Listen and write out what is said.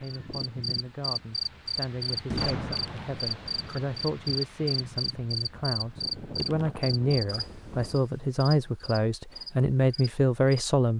came upon him in the garden, standing with his face up to heaven, and I thought he was seeing something in the clouds. But when I came nearer, I saw that his eyes were closed, and it made me feel very solemn